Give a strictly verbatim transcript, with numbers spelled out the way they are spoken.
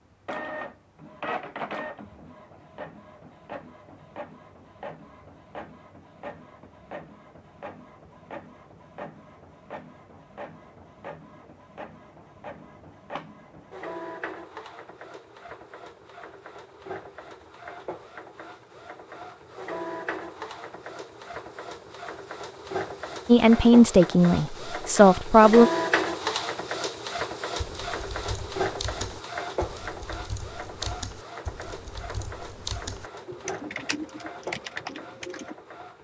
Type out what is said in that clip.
And painstakingly solved problem.